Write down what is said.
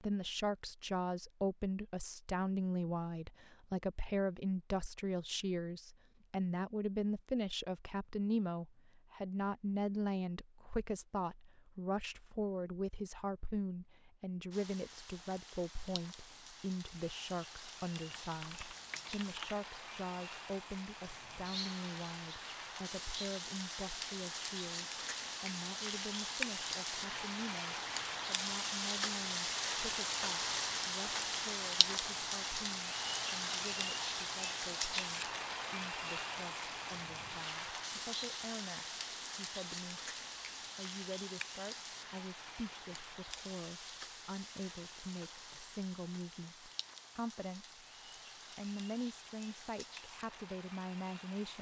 Then the shark's jaws opened astoundingly wide, like a pair of industrial shears, and that would have been the finish of Captain Nemo had not Ned Land, quick as thought, rushed forward with his harpoon and driven its dreadful point into the shark's underside. Then the shark's jaws opened astoundingly wide, like a pair of industrial shears, and that would have been the finish of Captain Nemo had not Ned Land, quick as thought, rushed forward with his harpoon and driven its dreadful point into the shark's underside. "Professor Aronnax," he said to me, "are you ready to start?" I was speechless with horror, unable to make a single movement. Confidence and the many strange sights captivated my imagination.